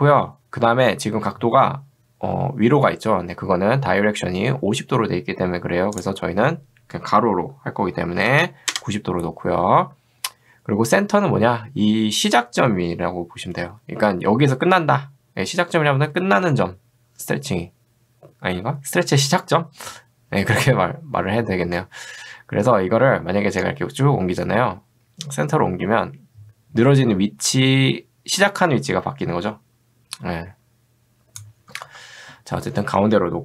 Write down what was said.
고요. 그 다음에 지금 각도가 위로가 있죠. 네, 그거는 다이렉션이 50도로 되어 있기 때문에 그래요. 그래서 저희는 그냥 가로로 할 거기 때문에 90도로 놓고요. 그리고 센터는 뭐냐? 이 시작점이라고 보시면 돼요. 그러니까 여기서 끝난다. 네, 시작점이라면 끝나는 점. 스트레칭이 아닌가? 스트레치의 시작점? 네, 그렇게 말을 해도 되겠네요. 그래서 이거를 만약에 제가 이렇게 쭉 옮기잖아요. 센터로 옮기면 늘어지는 위치, 시작하는 위치가 바뀌는 거죠. 네. 자, 어쨌든 가운데로 놓고